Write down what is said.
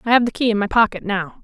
I have the key in my pocket now.